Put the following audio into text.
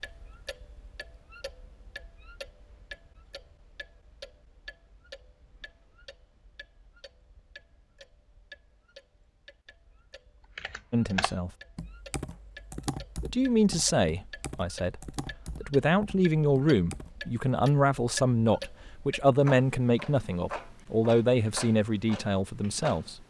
And himself. "Do you mean to say," I said, "that without leaving your room you can unravel some knot which other men can make nothing of, although they have seen every detail for themselves?"